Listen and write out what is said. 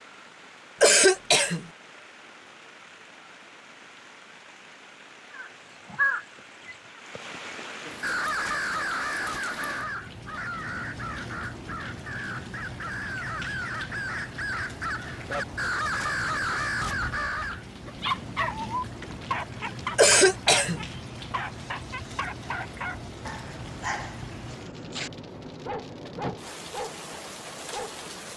(no speech)